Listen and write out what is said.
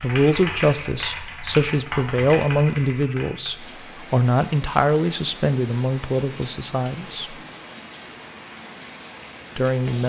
The rules of justice, such as prevail among individuals, are not entirely suspended among political societies. During